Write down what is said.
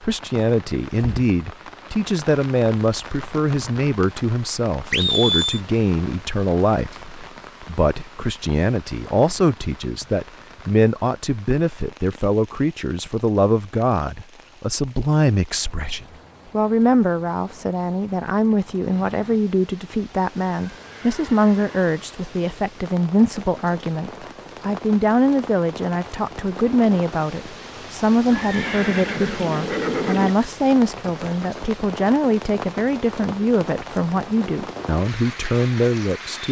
Christianity, indeed, teaches that a man must prefer his neighbor to himself in order to gain eternal life. But Christianity also teaches that men ought to benefit their fellow creatures for the love of God, a sublime expression. "Well, remember, Ralph," said Annie, "that I'm with you in whatever you do to defeat that man." Mrs. Munger urged with the effect of invincible argument. "I've been down in the village and I've talked to a good many about it. Some of them hadn't heard of it before, and I must say, Miss Kilburn, that people generally take a very different view of it from what you do." Who turned their lips to